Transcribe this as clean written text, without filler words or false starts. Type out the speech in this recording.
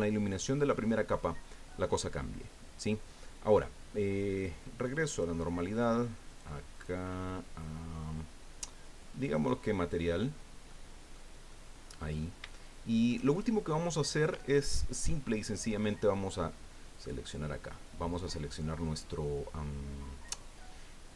la iluminación de la primera capa la cosa cambie, ¿sí? Ahora, regreso a la normalidad, acá, digamos que material, ahí. Y lo último que vamos a hacer es simple y sencillamente vamos a seleccionar acá. Vamos a seleccionar nuestro